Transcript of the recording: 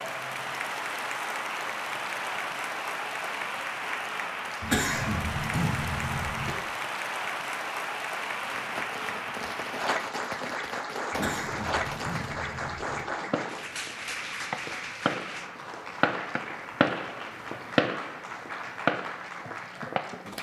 (no speech)